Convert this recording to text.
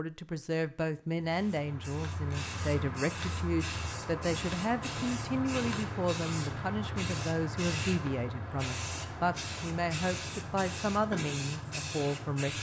order to preserve both men and angels in a state of rectitude, that they should have continually before them the punishment of those who have deviated from it. But we may hope that by some other means a fall from rectitude